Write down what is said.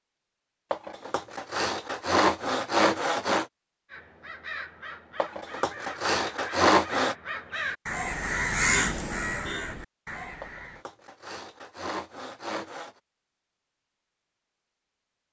(no speech)